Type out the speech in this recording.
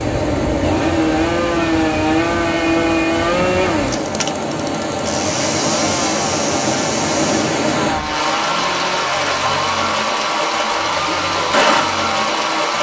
(no speech)